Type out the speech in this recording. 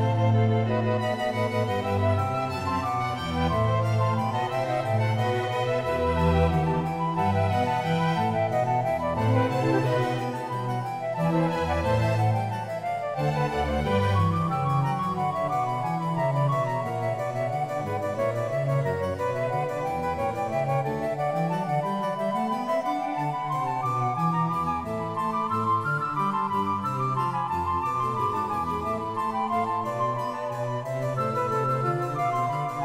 (no speech)